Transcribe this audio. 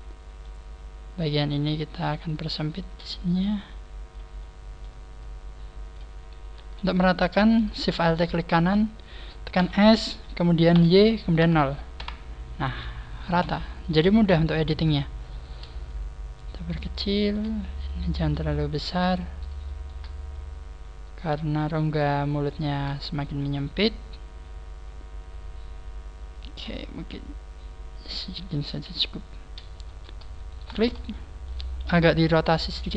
Bagian ini kita akan persempit di sininya. Untuk meratakan, Shift Alt klik kanan, tekan S, kemudian Y, kemudian 0. Nah, rata. Jadi mudah untuk editingnya. Kita perkecil, ini jangan terlalu besar karena rongga mulutnya semakin menyempit. Oke, mungkin sedikit saja cukup. Klik, agak dirotasi sedikit.